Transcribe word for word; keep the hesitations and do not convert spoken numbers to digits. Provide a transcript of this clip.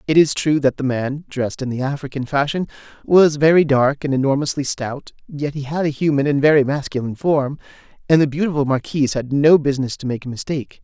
It is true that the man, dressed in the African fashion, was very dark and enormously stout, yet he had a human and very masculine form, and the beautiful marquise had no business to make a mistake.